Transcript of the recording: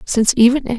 since even